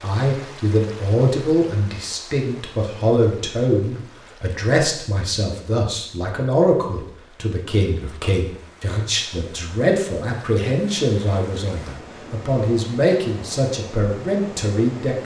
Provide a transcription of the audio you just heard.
I, with an audible and distinct but hollow tone, addressed myself thus like an oracle to the King of Kings. Judge the dreadful apprehensions I was under upon his making such a peremptory declaration.